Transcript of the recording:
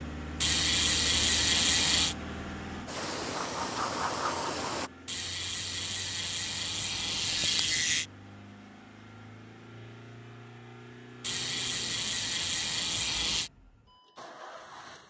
(no speech)